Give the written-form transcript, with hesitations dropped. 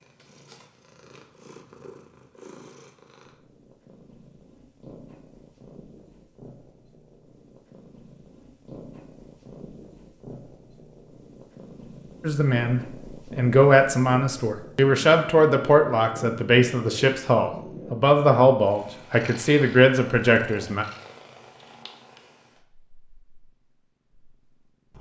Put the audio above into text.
the men and go at some honest work. We were shoved toward the port locks at the base of the ship's hull. Above the hull bulge, I could see the grids of projectors